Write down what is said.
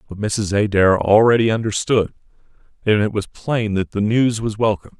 But Mrs. Adair already understood, and it was plain that the news was welcome.